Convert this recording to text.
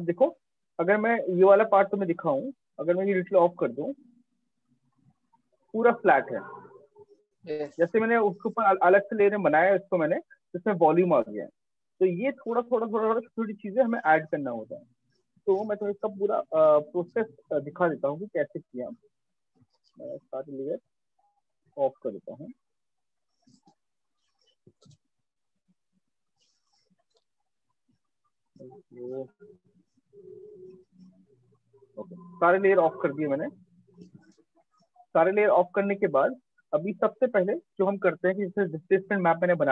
देखो अगर मैं ये वाला पार्ट तुम्हें दिखाऊं, अगर मैं ये डिस्प्ले ऑफ कर दूं, पूरा फ्लैट है। जैसे मैंने उसके ऊपर अलग से लेयर बनाया इसको मैंने, इसमें वॉल्यूम आ गया है। तो ये थोड़ा छोटी चीजें हमें ऐड करना होता है। तो मैं तुम्हें इसका पूरा प्रोसेस दिखा देता हूँ कि कैसे किया। मैं सारी लेयर ऑफ कर देता हूँ। ओके, सारे लेयर ऑफ कर दिए मैंने। सारे लेयर ऑफ करने के बाद अभी सबसे पहले जो हम करते हैं कि जैसे डिस्प्लेसमेंट मैप मैंने बनाया